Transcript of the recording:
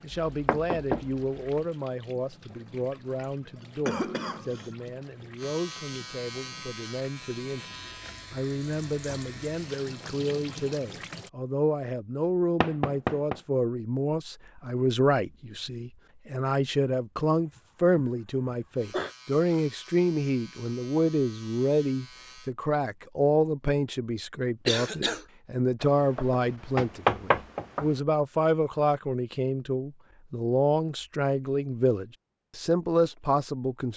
"I shall be glad if you will order my horse to be brought round to the door," said the man, and he rose from the table to put an end to the interview. "I remember them again very clearly to day. Although I have no room in my thoughts for remorse, I was right, you see, and I should have clung firmly to my faith. During extreme heat, when the wood is ready to crack, all the paint should be scraped off it, and the tar applied plentifully." It was about 5 o'clock when he came to the long, straggling village. The simplest possible